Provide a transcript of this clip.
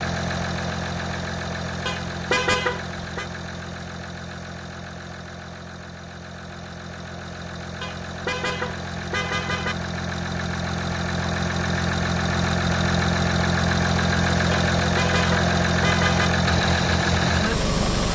(no speech)